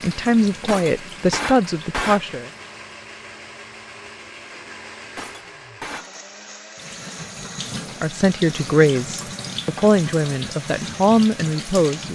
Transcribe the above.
In times of quiet, the studs of the posture. Are sent here to graze, the full enjoyment of that calm and repose